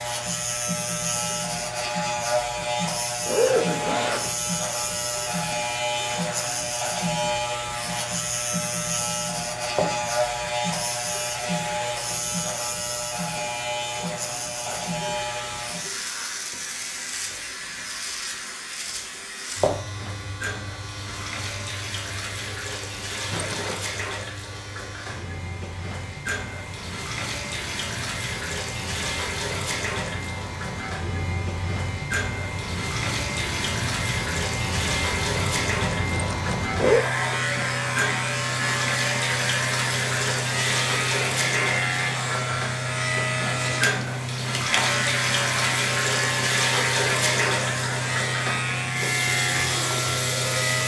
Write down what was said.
(no speech)